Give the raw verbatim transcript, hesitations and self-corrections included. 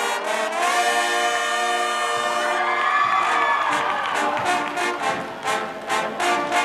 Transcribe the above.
(no speech)